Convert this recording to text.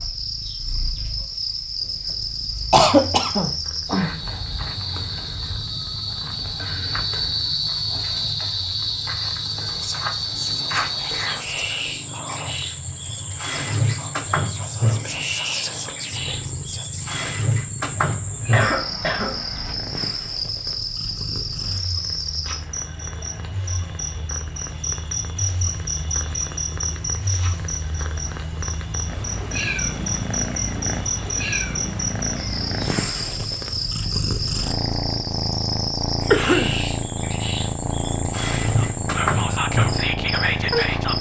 (no speech)